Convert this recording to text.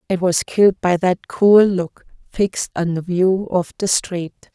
It was killed by that cool look fixed on the view of the street.